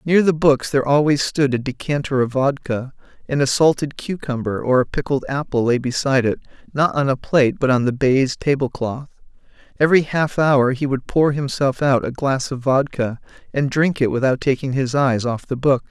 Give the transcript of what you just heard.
Near the books there always stood a decanter of vodka, and a salted cucumber or a pickled apple lay beside it, not on a plate but on the baize tablecloth. Every half hour he would pour himself out a glass of vodka and drink it without taking his eyes off the book.